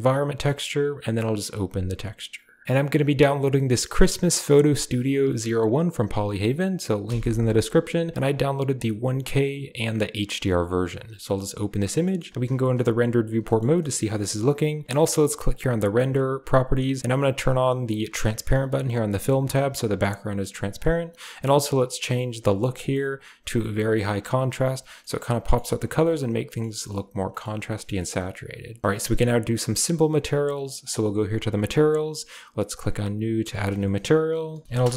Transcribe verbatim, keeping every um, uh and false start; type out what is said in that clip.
environment texture, and then I'll just open the texture. And I'm going to be downloading this Christmas Photo Studio zero one from Polyhaven, so link is in the description, and I downloaded the one K and the H D R version. So I'll just open this image, and we can go into the rendered viewport mode to see how this is looking. And also let's click here on the render properties, and I'm going to turn on the transparent button here on the film tab so the background is transparent. And also let's change the look here to a very high contrast, so it kind of pops out the colors and make things look more contrasty and saturated. All right, so we can now do some simple materials. So we'll go here to the materials. Let's click on new to add a new material, and I'll just